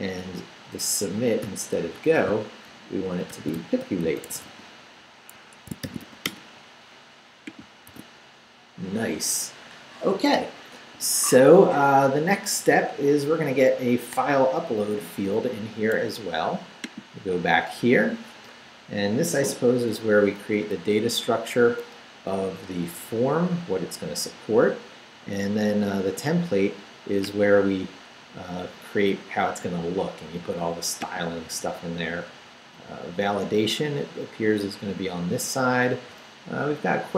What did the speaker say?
And the submit, instead of go, we want it to be populate. Nice. Okay, so the next step is we're going to get a file upload field in here as well. We'll go back here, and this, I suppose, is where we create the data structure of the form, what it's going to support, and then the template is where we create how it's going to look, and you put all the styling stuff in there. Validation, it appears, is going to be on this side. We've got